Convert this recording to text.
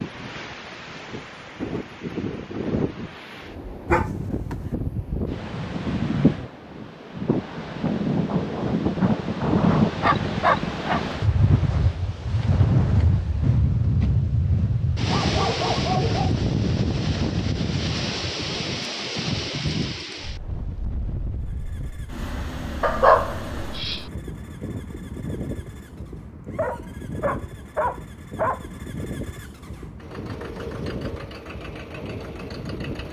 (no speech)